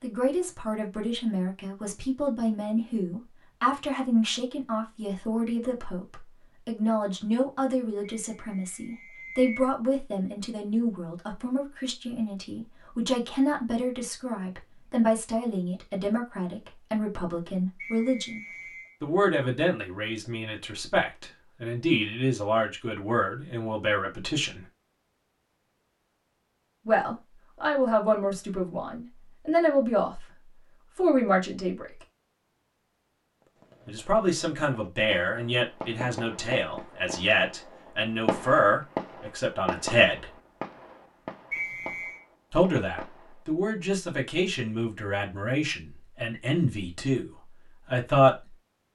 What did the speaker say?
The greatest part of British America was peopled by men who, after having shaken off the authority of the Pope, acknowledged no other religious supremacy. They brought with them into the New World a form of Christianity which I cannot better describe than by styling it a democratic and republican religion. The word evidently raised me in its respect, and indeed it is a large good word and will bear repetition. Well, I will have one more stoup of wine, and then I will be off, before we march at daybreak. It is probably some kind of a bear, and yet it has no tail, as yet, and no fur, except on its head. Told her that. The word justification moved her admiration, and envy too. I thought,